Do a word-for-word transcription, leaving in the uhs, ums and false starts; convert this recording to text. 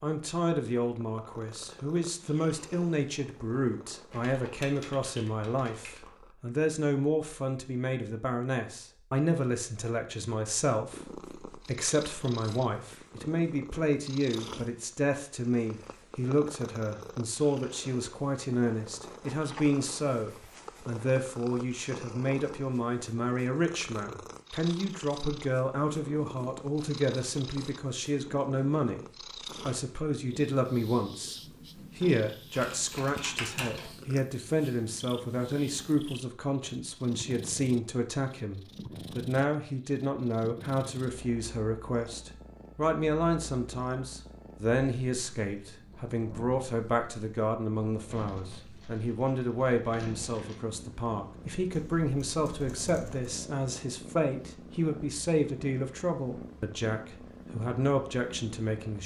I'm tired of the old Marquis, who is the most ill-natured brute I ever came across in my life, and there's no more fun to be made of the Baroness. I never listen to lectures myself, except from my wife. It may be play to you, but it's death to me. He looked at her and saw that she was quite in earnest. It has been so, and therefore you should have made up your mind to marry a rich man. Can you drop a girl out of your heart altogether simply because she has got no money? I suppose you did love me once. Here Jack scratched his head. He had defended himself without any scruples of conscience when she had seemed to attack him, but now he did not know how to refuse her request. "Write me a line sometimes." Then he escaped, having brought her back to the garden among the flowers, and he wandered away by himself across the park. If he could bring himself to accept this as his fate, he would be saved a deal of trouble. But Jack, who had no objection to making